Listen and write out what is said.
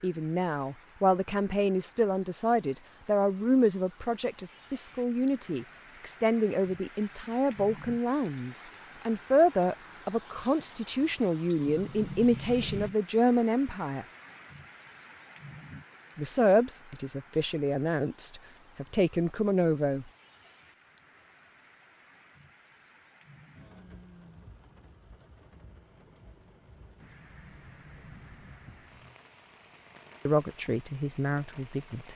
Even now, while the campaign is still undecided, there are rumours of a project of fiscal unity extending over the entire Balkan lands, and further, of a constitutional union in imitation of the German Empire. The Serbs, it is officially announced, have taken Kumanovo. Derogatory to his marital dignity.